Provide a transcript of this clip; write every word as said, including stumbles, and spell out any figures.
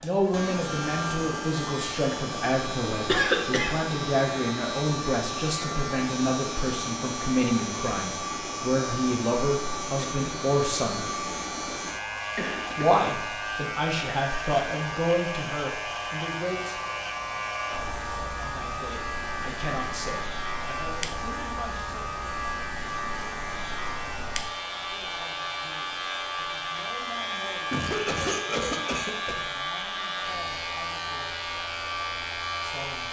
No woman of the mental or physical strength of our poet will plant a dagger in her own breast just to prevent another person from committing the crime, were he lover, husband, or son. Why, then I should have thought of going to her in the great on that day, I cannot say. I have included myself in all this doing, because no man knows the man called Alfred Solomon.